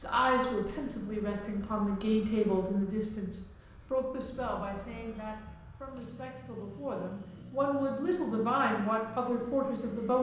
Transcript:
eyes were pensively resting upon the gay tables in the distance, broke the spell by saying that, from the spectacle before them, one would little divine what other quarters of the boat